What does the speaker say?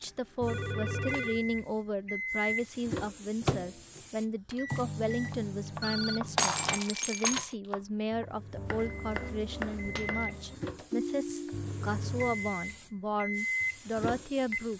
the fort was still reigning over the privacies of Windsor, when the Duke of Wellington was Prime Minister and Mr. Vincy was Mayor of the old corporation of Middlemarch. Mrs. Casaubon, born Dorothea Brooke,